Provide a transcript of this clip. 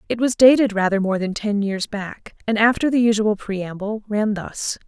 It was dated rather more than 10 years back, and after the usual preamble ran thus.